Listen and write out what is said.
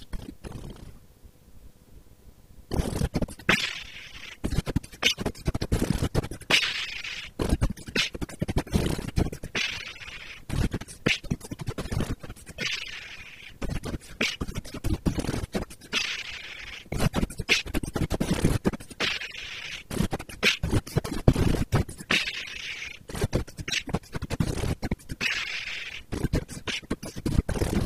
(no speech)